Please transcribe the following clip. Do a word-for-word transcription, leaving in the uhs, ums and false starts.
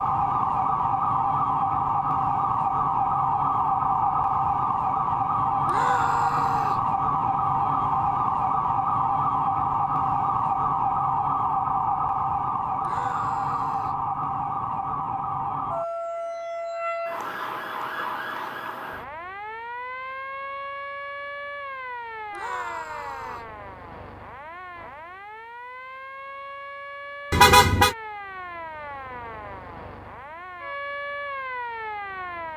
(no speech)